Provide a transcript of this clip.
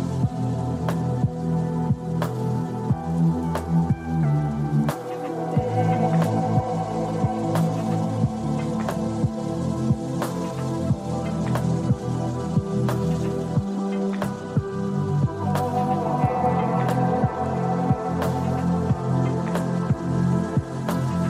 (no speech)